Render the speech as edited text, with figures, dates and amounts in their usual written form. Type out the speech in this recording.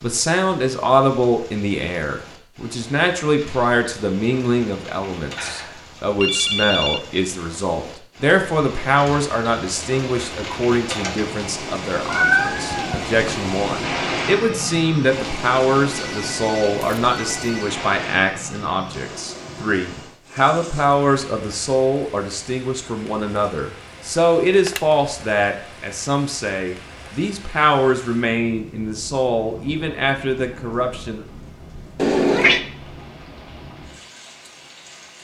The sound is audible in the air, which is naturally prior to the mingling of elements, of which smell is the result. Therefore, the powers are not distinguished according to the difference of their objects. Objection 1. It would seem that the powers of the soul are not distinguished by acts and objects. 3. How the powers of the soul are distinguished from one another. So it is false that, as some say, these powers remain in the soul even after the corruption